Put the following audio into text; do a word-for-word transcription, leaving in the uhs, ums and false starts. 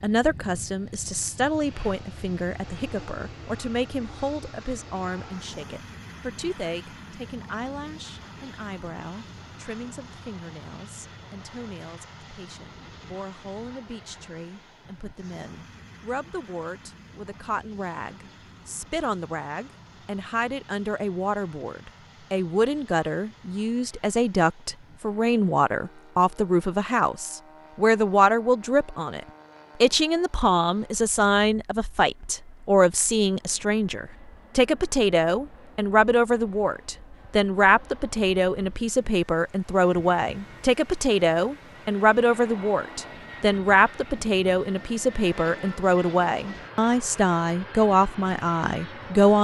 Another custom is to steadily point a finger at the hiccuper, or to make him hold up his arm and shake it. For toothache, take an eyelash, an eyebrow, trimmings of the fingernails, and toenails of the patient. Bore a hole in a beech tree and put them in. Rub the wart with a cotton rag. Spit on the rag and hide it under a water board, a wooden gutter used as a duct for rainwater off the roof of a house, where the water will drip on it. Itching in the palm is a sign of a fight or of seeing a stranger. Take a potato and rub it over the wart. Then wrap the potato in a piece of paper and throw it away. Take a potato and rub it over the wart. Then wrap the potato in a piece of paper and throw it away. I sty, go off my eye, go on.